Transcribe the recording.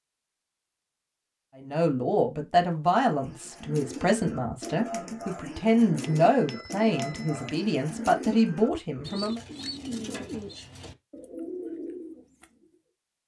by no law but that of violence to his present master, who pretends no claim to his obedience but that he bought him from a